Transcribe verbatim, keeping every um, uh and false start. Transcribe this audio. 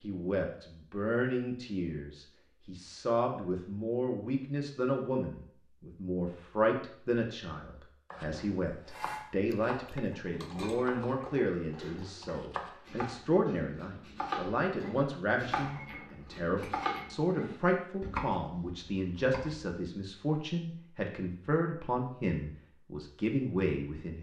He wept burning tears. He sobbed with more weakness than a woman, with more fright than a child. As he wept, daylight penetrated more and more clearly into his soul. An extraordinary light, a light at once ravishing and terrible, a sort of frightful calm which the injustice of his misfortune had conferred upon him was giving way within him.